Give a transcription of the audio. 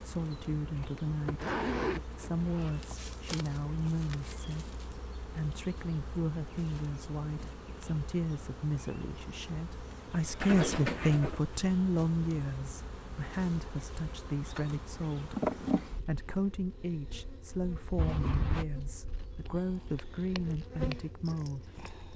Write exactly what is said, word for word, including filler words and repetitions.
solitude into the night. Some words she now in murmurs said, and trickling through her fingers white some tears of misery she shed. I scarcely think for ten long years my hand has touched these relics old, and coating each slow form in the years, the growth of green and antique mold.